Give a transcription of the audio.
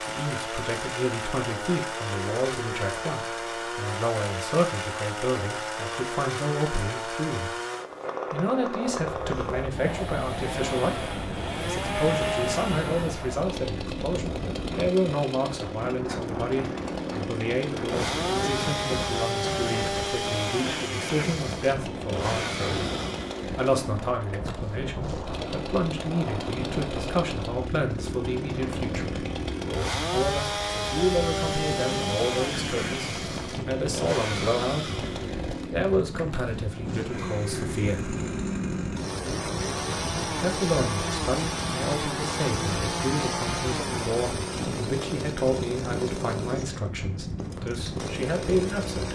It's projected within 20 feet from the walls of the track 1, and lower in the circle of the great building, I could find no opening through them. You know that these have to be manufactured by artificial light? As exposure to the sunlight always results in an explosion. There were no marks of violence on the body, and for the aid of the physician that the London student quickly reached the decision of death for heart failure. I lost no time in explanation, but plunged immediately into a discussion of our plans for the immediate future. However, since you will accompany them on all their excursions, and they saw them as well out, there was comparatively little cause for fear. After learning his study, I offered to save him the through the countries of the war, in which he had told me I would find my instructions. Thus, she had been absent